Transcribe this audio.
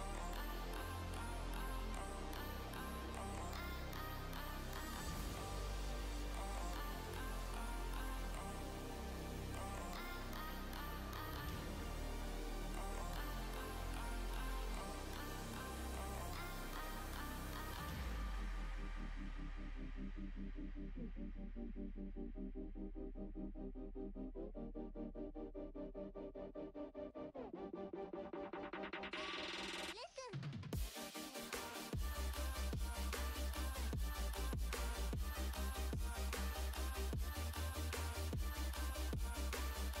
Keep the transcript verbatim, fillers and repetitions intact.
(no speech)